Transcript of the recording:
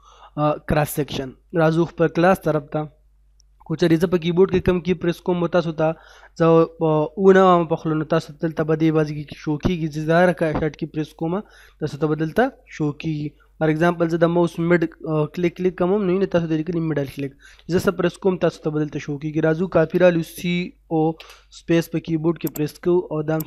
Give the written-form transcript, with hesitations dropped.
cross section Raju पर class तरफ था कुछ रिजर्व पर कीबोर्ड के कम की प्रेस को मोता सुता जो ऊना पखलो नता सतल तबदी बाजी की शोकी की जिदार का शर्ट की प्रेस को मा तसत बदलता शोकी for example the mouse mid click कम नहीं तसत देखिए मिडल क्लिक जैसा प्रेस को तसत बदलता शोकी की राजू काफिरा लुसी ओ स्पेस पे कीबोर्ड के प्रेस को और दाम